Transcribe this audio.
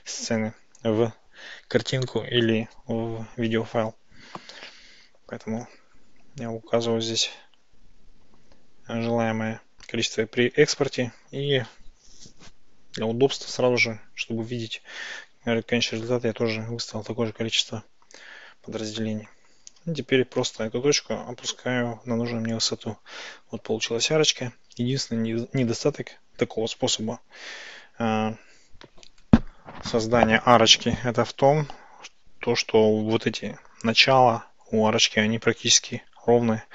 сцены в картинку или в видеофайл. Поэтому я указываю здесь желаемое количество при экспорте, и для удобства сразу же, чтобы видеть конечный результат, я тоже выставил такое же количество подразделений. И теперь просто эту точку опускаю на нужную мне высоту. Вот получилась арочка. Единственный недостаток такого способа создания арочки — это в том, что вот эти начала у арочки, они практически ровные.